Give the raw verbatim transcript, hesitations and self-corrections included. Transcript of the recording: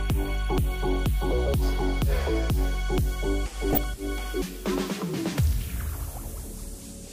(no speech)